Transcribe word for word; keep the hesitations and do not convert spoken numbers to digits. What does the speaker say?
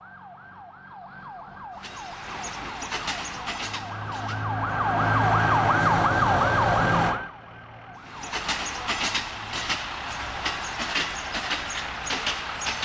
(no speech)